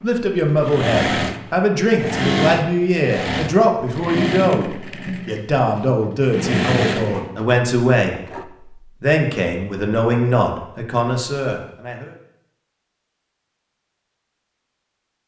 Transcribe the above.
Lift up your muffled head. Have a drink to the glad new year. A drop before you go. You darned old dirty ho-ho. I went away. Then came, with a knowing nod, a connoisseur, and I heard